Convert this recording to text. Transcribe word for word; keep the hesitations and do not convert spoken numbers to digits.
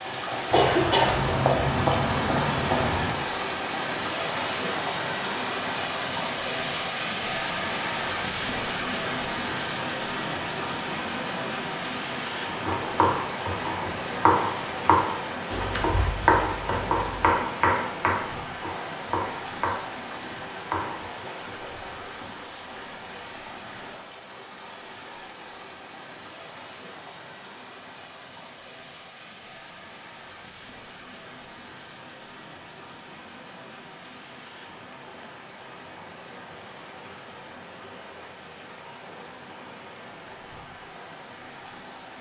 (no speech)